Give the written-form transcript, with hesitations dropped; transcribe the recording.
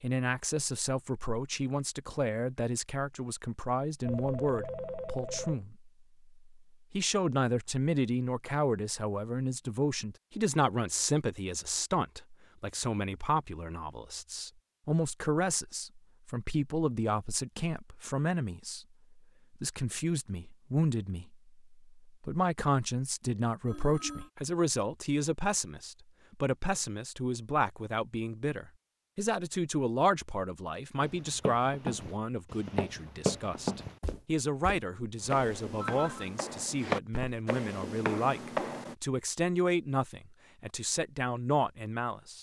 In an access of self-reproach, he once declared that his character was comprised in one word, poltroon. He showed neither timidity nor cowardice, however, in his devotion. He does not run sympathy as a stunt, like so many popular novelists. Almost caresses, from people of the opposite camp, from enemies. This confused me, wounded me. But my conscience did not reproach me. As a result, he is a pessimist, but a pessimist who is black without being bitter. His attitude to a large part of life might be described as one of good-natured disgust. He is a writer who desires above all things to see what men and women are really like, to extenuate nothing, and to set down naught in malice.